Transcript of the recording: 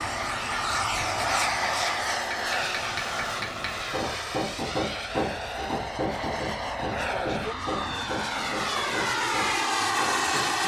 (no speech)